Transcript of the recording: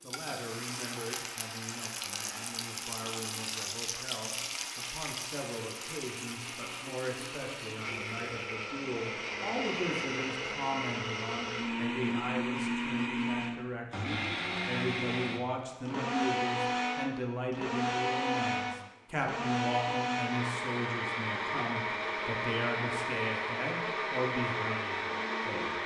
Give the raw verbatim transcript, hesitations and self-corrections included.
The latter remembered having met the man in the bar room of the hotel upon several occasions, but more especially on the night of the duel. All the visitors commented on it. Every eye was turned in that direction. Everybody watched them and delighted in the romance. Captain Walton and his soldiers may come, but they are to stay ahead or behind.